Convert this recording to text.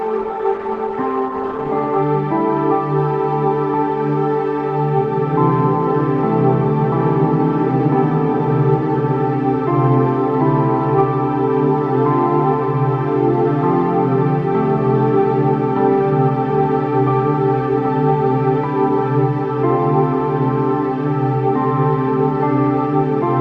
(no speech)